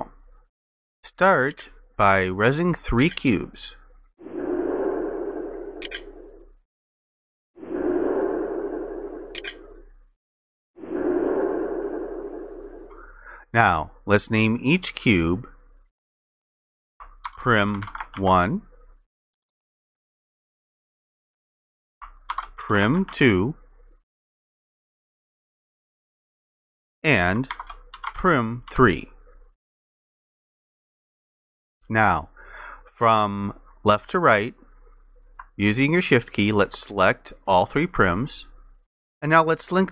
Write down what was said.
Start by resing 3 cubes. Now, let's name each cube Prim 1, Prim 2, and Prim 3. Now, from left to right, using your Shift key, let's select all 3 prims. And now let's link